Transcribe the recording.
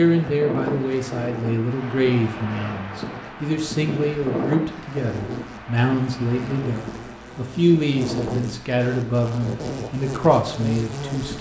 Here and there by the wayside lay little grave remains, either singly or grouped together, mounds lately dug. A few leaves had been scattered above them, and a cross made of 2 stones.